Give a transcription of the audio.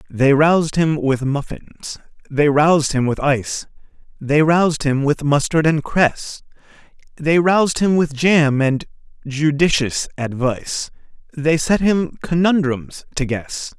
They roused him with muffins. They roused him with ice. They roused him with mustard and cress. They roused him with jam and judicious advice. They set him conundrums to guess.